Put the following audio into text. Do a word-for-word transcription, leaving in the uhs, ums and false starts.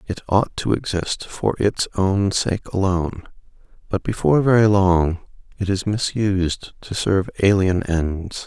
It ought to exist for its own sake alone, but before very long it is misused to serve alien ends.